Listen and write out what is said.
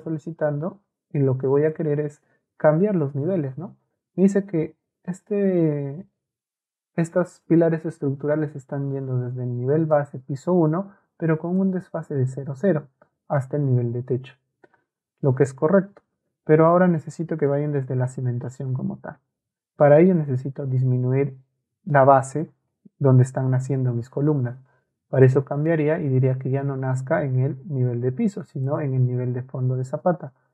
solicitando y lo que voy a querer es cambiar los niveles, ¿no? Me dice que estos pilares estructurales están yendo desde el nivel base piso 1, pero con un desfase de 0,0 hasta el nivel de techo, lo que es correcto. Pero ahora necesito que vayan desde la cimentación como tal. Para ello necesito disminuir la base donde están naciendo mis columnas. Para eso cambiaría y diría que ya no nazca en el nivel de piso, sino en el nivel de fondo de zapata.